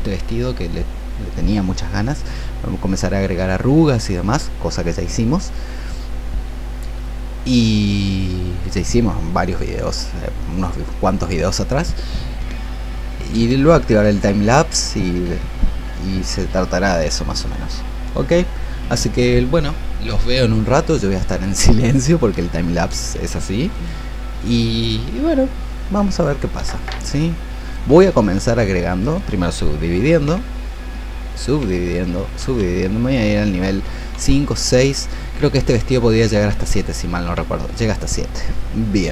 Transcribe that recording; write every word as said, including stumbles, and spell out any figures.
Este vestido que le, le tenía muchas ganas. Vamos a comenzar a agregar arrugas y demás, cosa que ya hicimos. Y ya hicimos varios videos, unos cuantos videos atrás. Y luego activar el timelapse y, y se tratará de eso más o menos. Ok, así que bueno, los veo en un rato. Yo voy a estar en silencio porque el timelapse es así. Y, y bueno, vamos a ver qué pasa, ¿sí? Voy a comenzar agregando, primero subdividiendo, subdividiendo, subdividiendo. Me voy a ir al nivel cinco, seis. Creo que este vestido podría llegar hasta siete, si mal no recuerdo. Llega hasta siete. Bien.